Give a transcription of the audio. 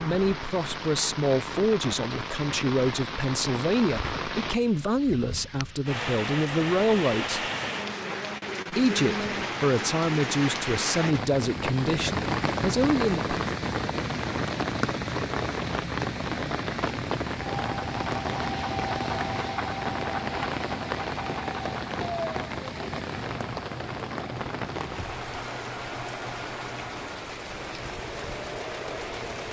Many prosperous small forges on the country roads of Pennsylvania became valueless after the building of the railroads. Egypt, for a time reduced to a semi-desert condition, has only in the